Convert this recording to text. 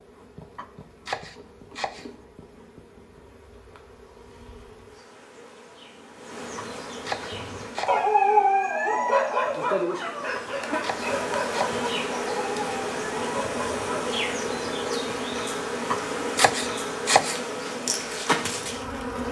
(no speech)